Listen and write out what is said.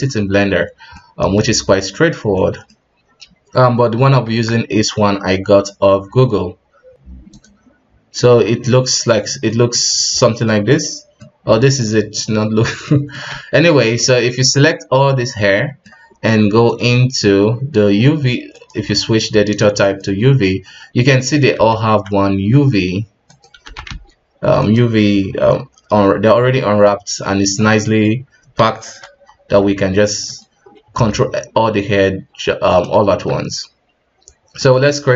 it in Blender, which is quite straightforward. But the one I'll be using is one I got off Google. So it looks something like this. Oh, this is it. Not look. Anyway, so if you select all this hair and go into the UV, if you switch the editor type to UV, you can see they all have one UV. They're already unwrapped, and it's nicely packed that we can just control all the hair all at once. So let's create